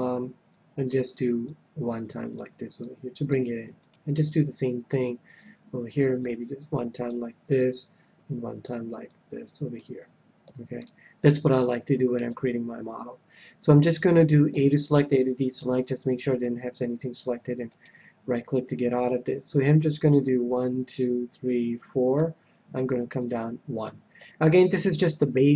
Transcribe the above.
and just do one time like this over here to bring it in, and just do the same thing over here, maybe just one time like this and one time like this over here. Okay, that's what I like to do when I'm creating my model. So I'm just going to do A to select, A to deselect, just make sure I didn't have anything selected, and right click to get out of this. So I'm just going to do 1, 2, 3, 4. I'm going to come down 1. Again, this is just the base.